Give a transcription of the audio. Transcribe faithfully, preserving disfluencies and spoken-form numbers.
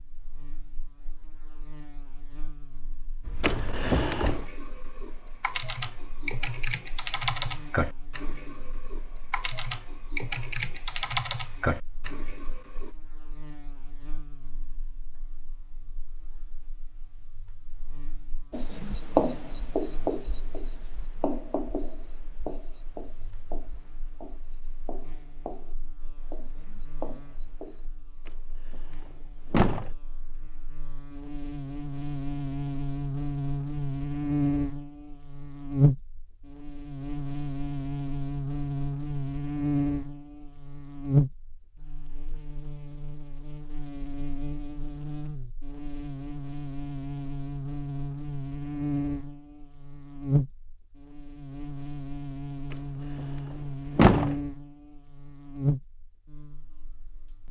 Cut. Cut.